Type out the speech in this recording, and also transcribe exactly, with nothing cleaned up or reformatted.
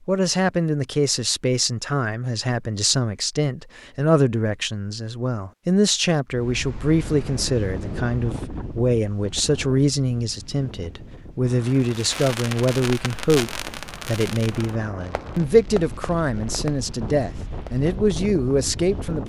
What has happened in the case of space and time has happened to some extent in other directions as well. In this chapter, we shall briefly consider the kind of way in which such reasoning is attempted, with a view to discovering whether we can hope that it may be valid. Convicted of crime and sentenced to death, and it was you who escaped from the